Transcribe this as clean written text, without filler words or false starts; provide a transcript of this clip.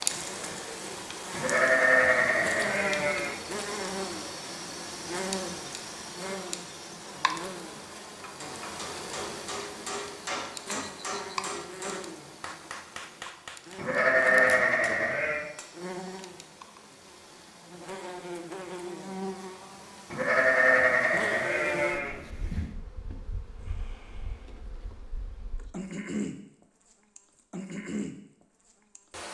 (no speech)